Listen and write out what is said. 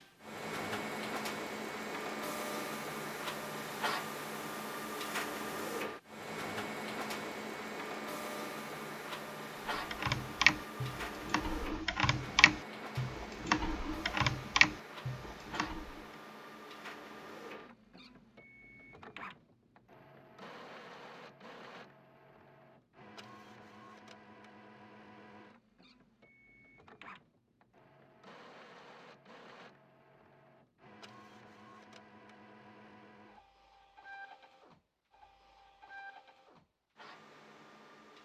(no speech)